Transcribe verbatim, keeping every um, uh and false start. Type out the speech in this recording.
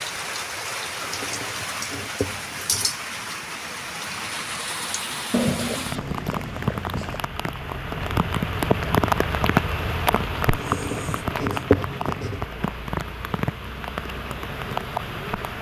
(no speech)